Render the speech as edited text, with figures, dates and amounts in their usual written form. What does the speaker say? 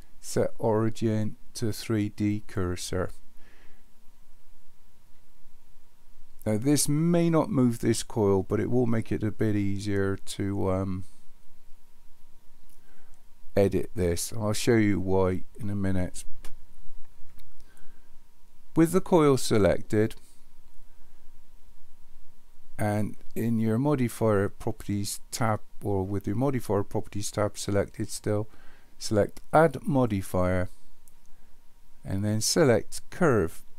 Set origin to 3D cursor. Now this may not move this coil, but it will make it a bit easier to edit this. I'll show you why in a minute. With the coil selected, and in your modifier properties tab, or with your modifier properties tab selected still, select add modifier and then select curve